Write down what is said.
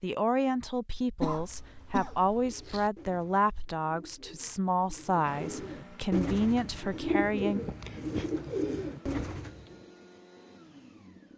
The Oriental peoples have always bred their lapdogs to small size, convenient for carrying